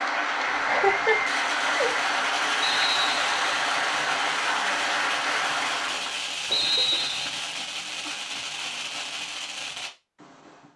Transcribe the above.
(no speech)